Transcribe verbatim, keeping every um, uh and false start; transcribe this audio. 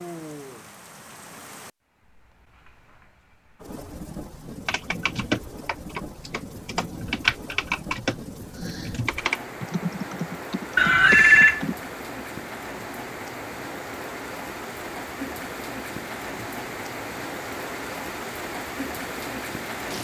(no speech)